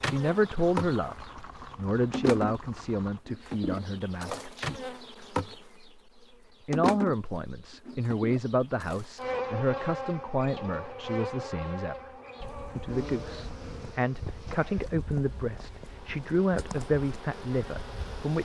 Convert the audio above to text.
She never told her love, nor did she allow concealment to feed on her damask cheek. In all her employments, in her ways about the house, and her accustomed quiet mirth, she was the same as ever. To the goose, and, cutting open the breast, she drew out a very fat liver, from which